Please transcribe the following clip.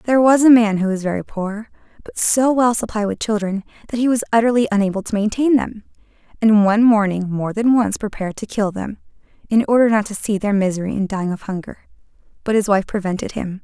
There was a man who was very poor, but so well supplied with children that he was utterly unable to maintain them, and one morning more than once prepared to kill them, in order not to see their misery in dying of hunger. But his wife prevented him.